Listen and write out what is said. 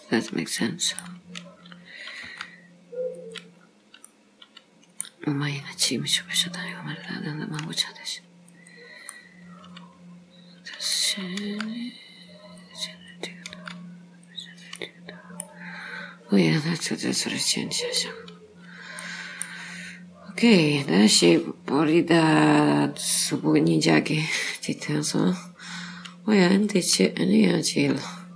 That makes sense.お前がチーム所属だよ。お前らなんだ、孫ちゃんです。Oh yeah, that's what change. Okay, дальше Borida Subunijaki details. Oh yeah, and it's chill.